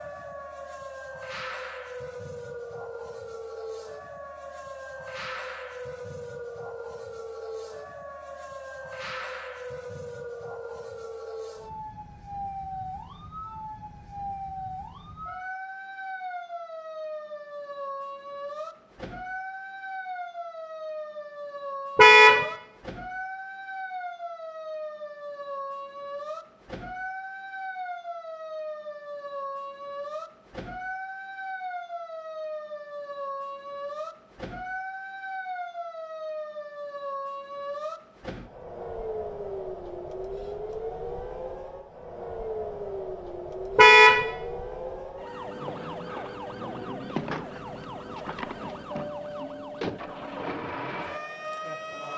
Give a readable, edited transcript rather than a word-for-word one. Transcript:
(no speech)